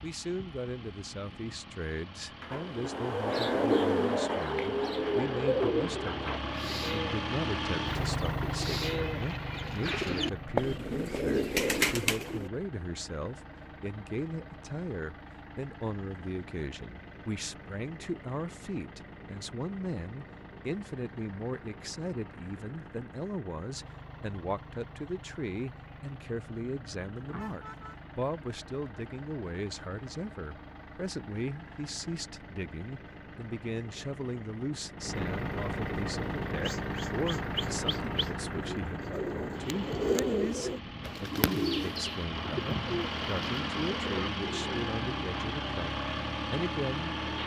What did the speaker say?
We soon got into the southeast trades, and as there happened to be one stream, we made the west of them, and did not attempt to stop at Savannah. Nature appeared prepared to have arrayed herself in gala attire in honor of the occasion. We sprang to our feet as one man, infinitely more excited even than Ella was, and walked up to the tree and carefully examined the mark. Bob was still digging away as hard as ever. Presently, he ceased digging and began shoveling the loose sand off a piece of the deck, or something else which he had got hold to. There it is! Again, exclaimed Ella, darting to a tree which stood on the edge of the cut, and again